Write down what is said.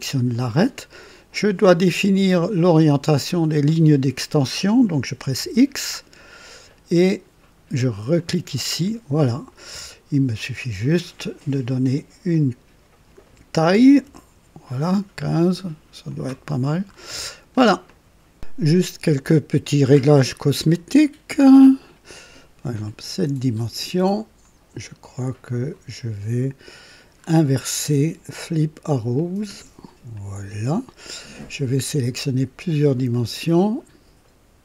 sélectionne l'arête. Je dois définir l'orientation des lignes d'extension, donc je presse X et je reclique ici, voilà. Il me suffit juste de donner une taille, voilà, 15, ça doit être pas mal. Voilà, juste quelques petits réglages cosmétiques. Par exemple, cette dimension, je crois que je vais inverser Flip Arrows. Voilà, je vais sélectionner plusieurs dimensions.